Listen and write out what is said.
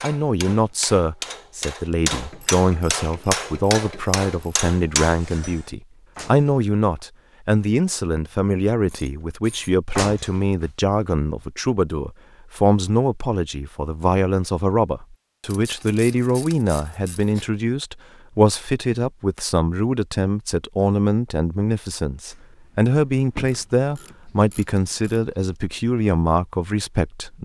"I know you're not, sir," said the lady, drawing herself up with all the pride of offended rank and beauty. "I know you not, and the insolent familiarity with which you apply to me the jargon of a troubadour forms no apology for the violence of a robber." To which the Lady Rowena had been introduced was fitted up with some rude attempts at ornament and magnificence, and her being placed there might be considered as a peculiar mark of respect